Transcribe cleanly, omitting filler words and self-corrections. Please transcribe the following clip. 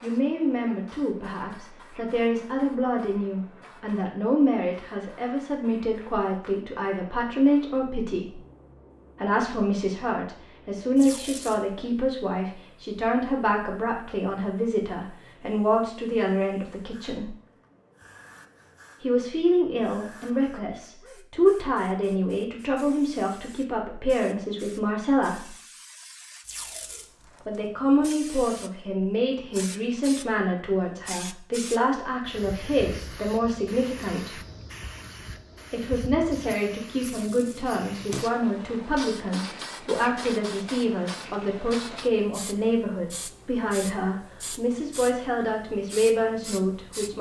You may remember too, perhaps, that there is other blood in you, and that no merit has ever submitted quietly to either patronage or pity. And as for Mrs. Hurt, as soon as she saw the keeper's wife, she turned her back abruptly on her visitor and walked to the other end of the kitchen. He was feeling ill and reckless, too tired anyway to trouble himself to keep up appearances with Marcella. But the common report of him made his recent manner towards her, this last action of his, the more significant. It was necessary to keep on good terms with one or two publicans who acted as receivers of the post-game of the neighbourhood. Behind her, Mrs. Boyce held out Miss Raeburn's note, which